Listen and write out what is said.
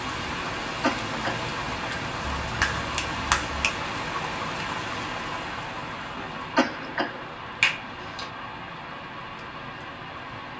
(no speech)